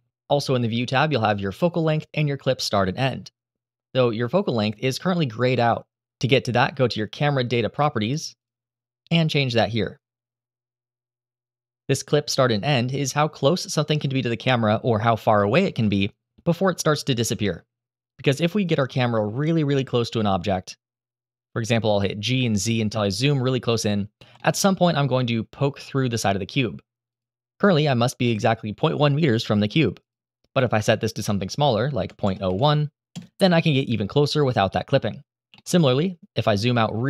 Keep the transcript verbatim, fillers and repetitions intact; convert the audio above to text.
Also in the View tab, you'll have your focal length and your clip start and end. Though your focal length is currently grayed out. To get to that, go to your camera data properties and change that here. This clip start and end is how close something can be to the camera or how far away it can be before it starts to disappear. Because if we get our camera really, really close to an object, for example, I'll hit G and Z until I zoom really close in, at some point I'm going to poke through the side of the cube. Currently, I must be exactly zero point one meters from the cube. But if I set this to something smaller, like zero point zero one, then I can get even closer without that clipping. Similarly, if I zoom out